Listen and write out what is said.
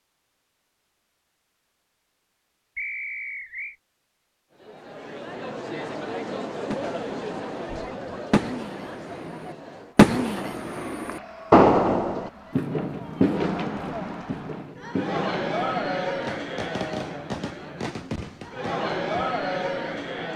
(no speech)